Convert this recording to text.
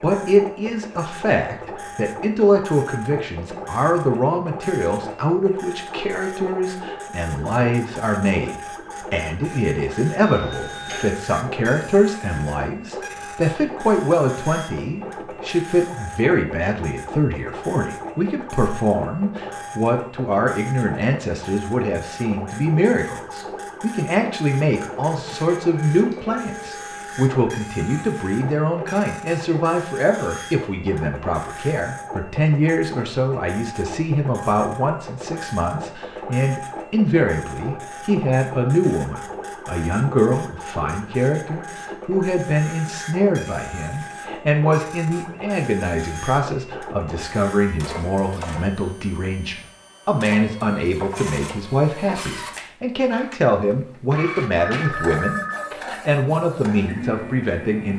But it is a fact that intellectual convictions are the raw materials out of which characters and lives are made. And it is inevitable that some characters and lives that fit quite well at 20 should fit very badly at 30 or 40. We can perform what to our ignorant ancestors would have seemed to be miracles. We can actually make all sorts of new plants, which will continue to breed their own kind and survive forever if we give them proper care. For 10 years or so, I used to see him about once in 6 months, and invariably he had a new woman, a young girl of fine character who had been ensnared by him and was in the agonizing process of discovering his moral and mental derangement. A man is unable to make his wife happy, and can I tell him what is the matter with women? And one of the means of preventing